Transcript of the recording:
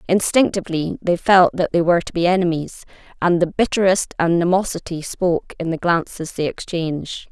Instinctively, they felt that they were to be enemies, and the bitterest animosity spoke in the glances they exchanged.